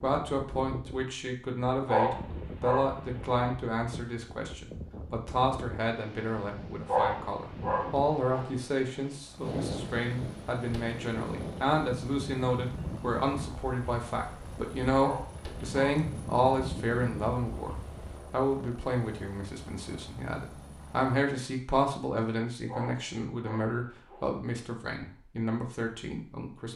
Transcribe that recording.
But to a point which she could not evade, Bella declined to answer this question, but tossed her head and bit her lip with a fine color. All her accusations of Mrs. Crane had been made generally, and, as Lucy noted, were unsupported by fact. But you know, the saying, all is fair in love and war. I will be plain with you, Mrs. Bensusan, he added. I am here to seek possible evidence in connection with the murder of Mr. Vrain in number 13 on Christmas